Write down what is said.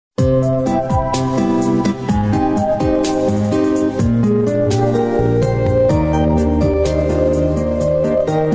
(no speech)